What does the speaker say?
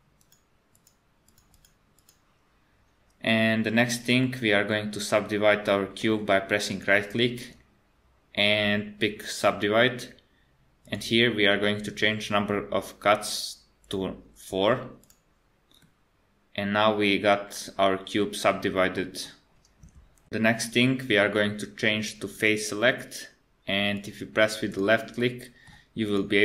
And the next thing, we are going to subdivide our cube by pressing right click and pick subdivide. And here we are going to change number of cuts to 4. And now we got our cube subdivided. The next thing, we are going to change to face select. And if you press with the left click, you will be